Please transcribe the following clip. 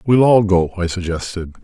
"We'll all go," I suggested.